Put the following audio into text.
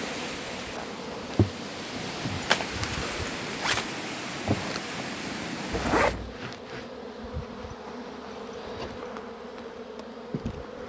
(no speech)